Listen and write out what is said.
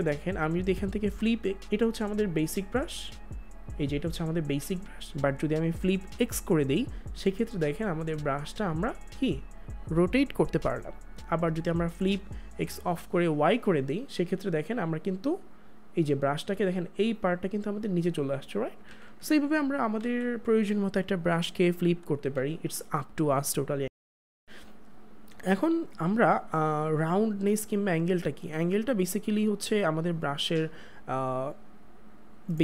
দেখেন আমি যদি এখান থেকে ফ্লিপ, এটা হচ্ছে আমাদের বেসিক ব্রাশ, এই যে এটা হচ্ছে আমাদের বেসিক ব্রাশ, বাট যদি আমি ফ্লিপ এক্স করে দিই সেক্ষেত্রে দেখেন আমাদের ব্রাশটা আমরা কি রোটেট করতে পারলাম। আবার যদি আমরা ফ্লিপ এক্স অফ করে ওয়াই করে দিই সেক্ষেত্রে দেখেন আমরা কিন্তু এই যে ব্রাশটাকে দেখেন এই পার্টটা কিন্তু আমাদের নিচে চলে আসছে, রাইট? সো এইভাবে আমরা আমাদের প্রয়োজন মতো একটা ব্রাশকে ফ্লিপ করতে পারি, it's up to us totally. এখন আমরা রাউন্ডনেস কিংবা অ্যাঙ্গেলটা কি, অ্যাঙ্গেলটা বেসিক্যালি হচ্ছে আমাদের ব্রাশের